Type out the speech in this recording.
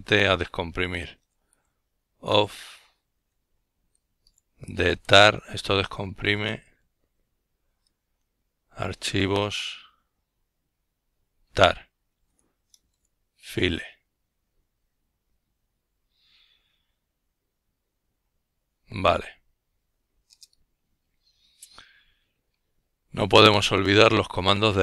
a descomprimir. Off de tar, esto descomprime archivos tar. File. Vale. No podemos olvidar los comandos de